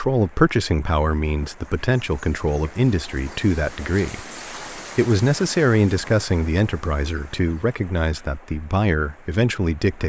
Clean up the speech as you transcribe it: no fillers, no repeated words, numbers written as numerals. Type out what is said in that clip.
Control of purchasing power means the potential control of industry to that degree. It was necessary in discussing the enterpriser to recognize that the buyer eventually dictates